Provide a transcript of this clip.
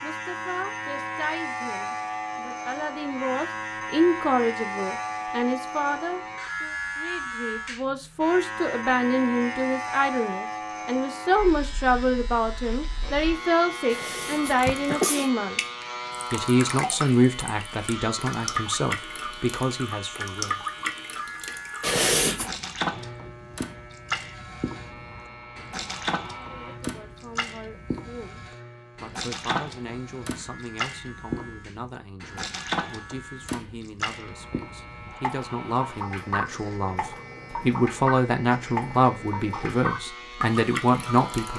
Mustafa chastised him, but Aladdin was incorrigible, and his father, to great grief, was forced to abandon him to his idleness, and was so much troubled about him that he fell sick and died in a few months. Yet he is not so moved to act that he does not act himself, because he has free will. But so far as an angel has something else in common with another angel, or differs from him in other respects, he does not love him with natural love. It would follow that natural love would be perverse, and that it would not be